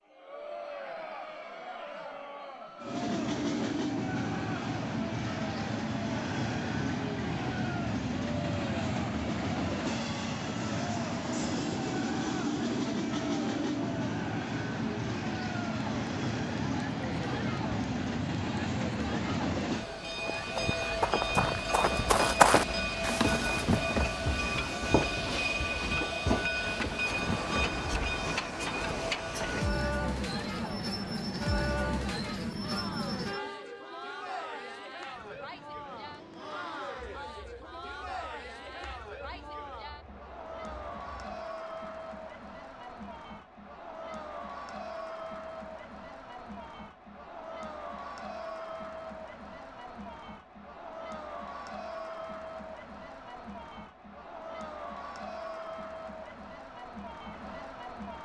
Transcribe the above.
(no speech)